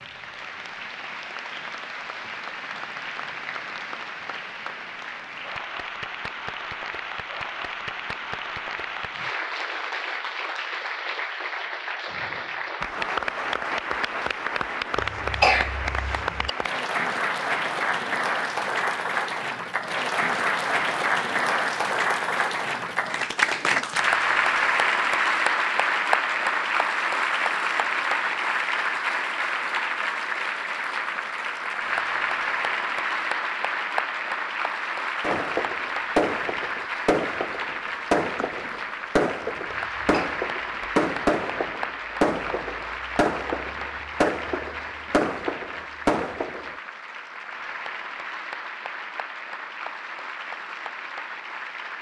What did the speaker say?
(no speech)